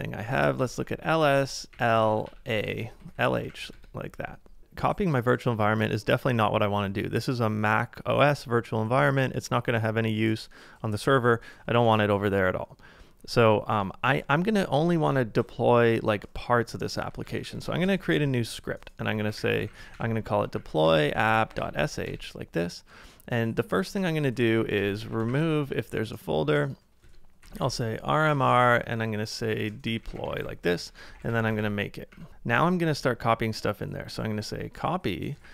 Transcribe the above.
thing I have. Let's look at ls, la, lh, like that. Copying my virtual environment is definitely not what I want to do. This is a Mac OS virtual environment. It's not going to have any use on the server. I don't want it over there at all. So I'm going to only want to deploy like parts of this application. So I'm going to create a new script, and I'm going to call it deploy app.sh like this. And the first thing I'm going to do is remove, if there's a folder, I'll say RMR, and I'm going to say deploy like this, and then I'm going to make it. Now I'm going to start copying stuff in there. So I'm going to say copy,